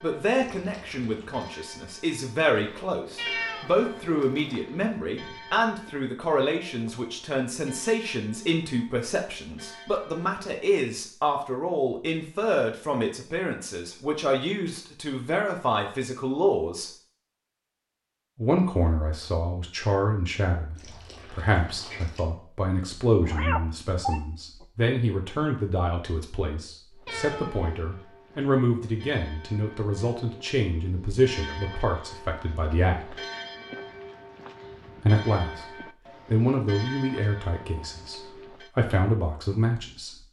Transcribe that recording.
But their connection with consciousness is very close, both through immediate memory and through the correlations which turn sensations into perceptions. But the matter is, after all, inferred from its appearances, which are used to verify physical laws. One corner I saw was charred and shattered, perhaps, I thought, by an explosion among the specimens. Then he returned the dial to its place, set the pointer, and removed it again to note the resultant change in the position of the parts affected by the act. And at last, in one of the really airtight cases, I found a box of matches.